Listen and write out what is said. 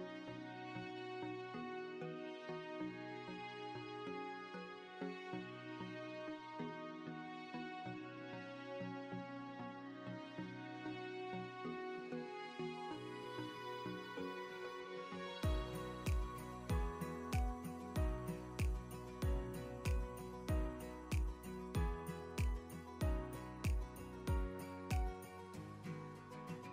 (no speech)